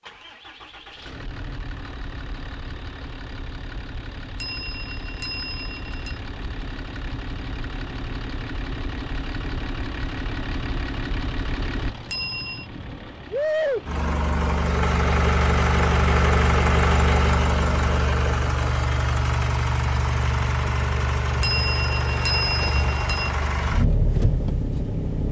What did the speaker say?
(no speech)